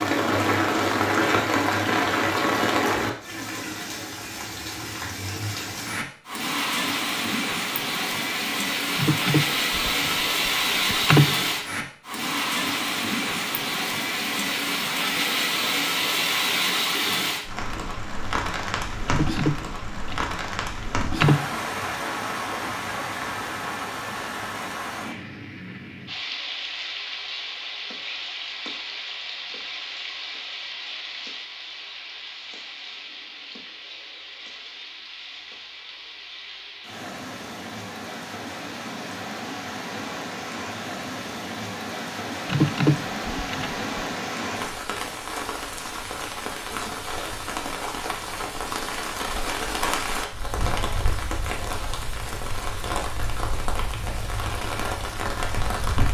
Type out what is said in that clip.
(no speech)